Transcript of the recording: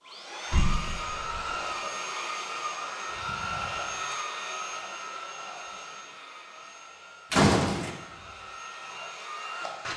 (no speech)